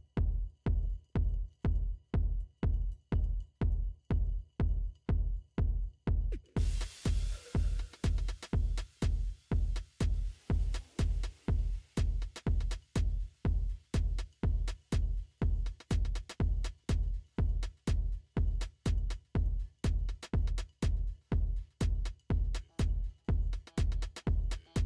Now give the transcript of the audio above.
(no speech)